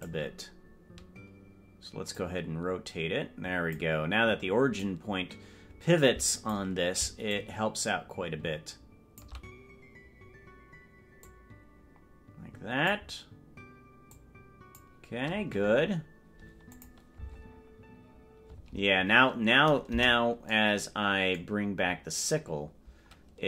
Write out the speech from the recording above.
a bit. So let's go ahead and rotate it. There we go. Now that the origin point pivots on this, it helps out quite a bit. Like that. Okay, good. Yeah, now as I bring back the sickle,